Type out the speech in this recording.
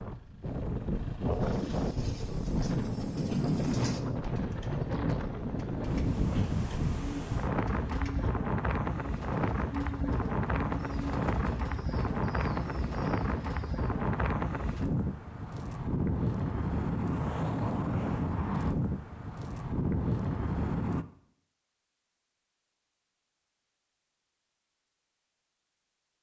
(no speech)